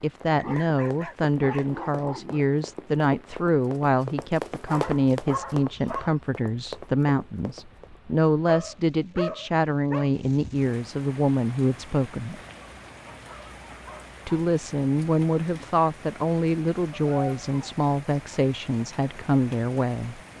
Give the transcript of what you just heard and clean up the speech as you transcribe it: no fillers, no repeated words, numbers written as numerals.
If that no thundered in Carl's ears the night through while he kept the company of his ancient comforters, the mountains, no less did it beat shatteringly in the ears of the woman who had spoken. To listen, one would have thought that only little joys and small vexations had come their way.